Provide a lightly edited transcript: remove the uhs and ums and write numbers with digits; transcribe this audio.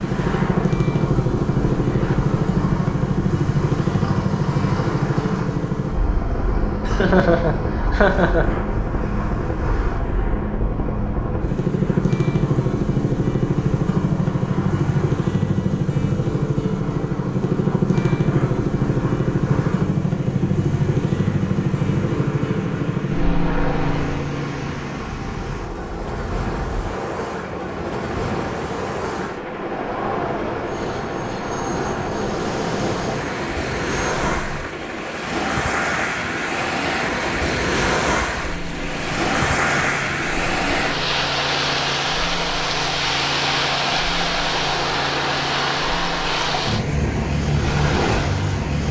(no speech)